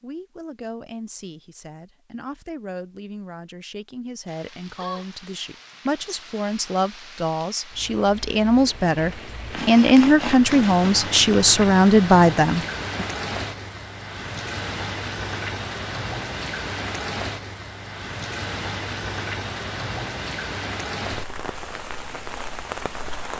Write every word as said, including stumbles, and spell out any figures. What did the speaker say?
"We will go and see," he said, and off they rode, leaving Roger shaking his head and calling to the sheep. Much as Florence loved dolls, she loved animals better, and in her country homes she was surrounded by them.